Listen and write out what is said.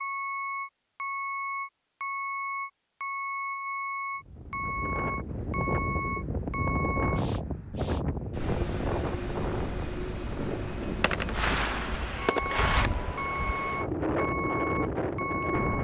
(no speech)